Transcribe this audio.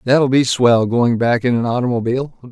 That'll be swell, going back in an automobile.